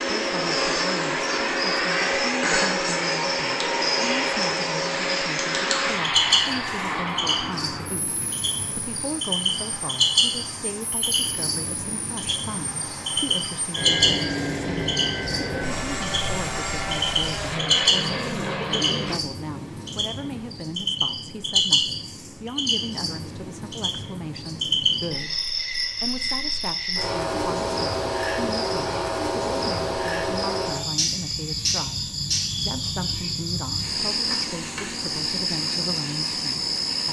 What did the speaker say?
Before going so far, he was stayed by the discovery of some fresh finds, too interesting to doubled now. Whatever may have been in his thoughts, he said nothing, beyond giving utterance to the simple exclamation, "Good," and with satisfaction stared upon his work. He moved on, his old man marked him by an imitative stride. Zeb Stump continued on, puzzled his face was crippled to the bench of the running stream.